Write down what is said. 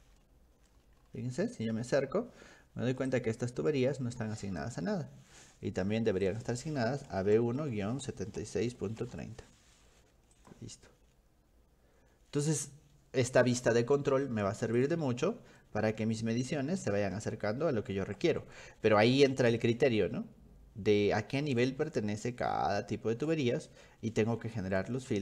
Fíjense, si yo me acerco, me doy cuenta que estas tuberías no están asignadas a nada. Y también deberían estar asignadas a B1-76.30. Listo. Entonces, esta vista de control me va a servir de mucho para que mis mediciones se vayan acercando a lo que yo requiero. Pero ahí entra el criterio, ¿no? De a qué nivel pertenece cada tipo de tuberías y tengo que generar los filtros